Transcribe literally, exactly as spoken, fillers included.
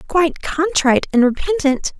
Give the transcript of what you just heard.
quite contrite and repentant,